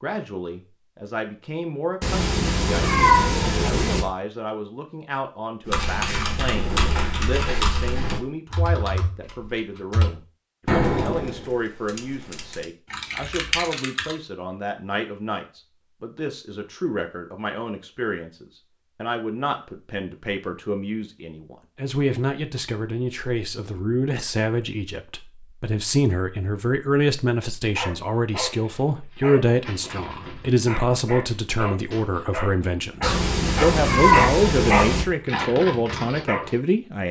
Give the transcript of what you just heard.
Gradually, as I became more accustomed to the idea, I realized that I was looking out onto a vast plain, lit in the same gloomy twilight that pervaded the room. If I were telling the story for amusement's sake, I should probably place it on that night of nights, but this is a true record of my own experiences, and I would not put pen to paper to amuse anyone. As we have not yet discovered any trace of the rude, savage Egypt, but have seen her in her very earliest manifestations already skillful, erudite, and strong, it is impossible to determine the order of her inventions. You still have no knowledge of the nature and control of ultronic activity? I